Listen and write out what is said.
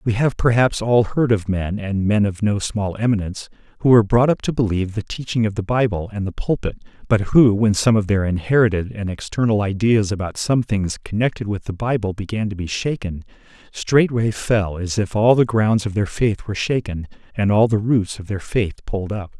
We have perhaps all heard of men, and men of no small eminence, who were brought up to believe the teaching of the Bible and the pulpit, but who, when some of their inherited and external ideas about some things connected with the Bible began to be shaken, straightway fell as if all the grounds of their faith were shaken, and all the roots of their faith pulled up.